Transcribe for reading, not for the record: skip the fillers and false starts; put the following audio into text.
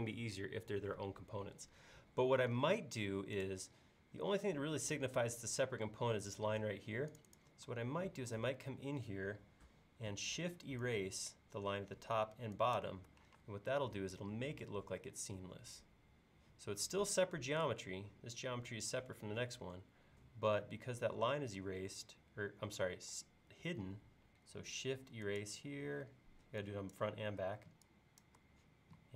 be easier if they're their own components. But what I might do is, the only thing that really signifies it's a separate component is this line right here. So what I might do is I might come in here and shift erase the line at the top and bottom. And what that'll do is it'll make it look like it's seamless. So it's still separate geometry. This geometry is separate from the next one. But because that line is erased, or I'm sorry, hidden, so shift erase here. You gotta do it on front and back.